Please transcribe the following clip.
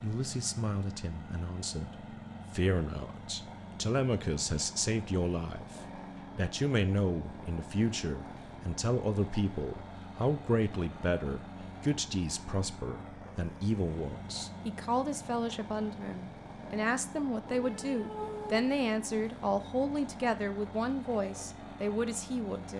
Ulysses smiled at him and answered, "Fear not. Telemachus has saved your life, that you may know in the future and tell other people how greatly better good deeds prosper than evil ones." He called his fellowship unto him, and asked them what they would do. Then they answered all wholly together with one voice, they would as he would do.